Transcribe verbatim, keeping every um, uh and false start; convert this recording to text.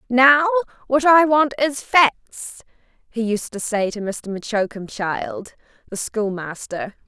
"Now, what I want is facts," he used to say to Mister Machoakumchild, the schoolmaster.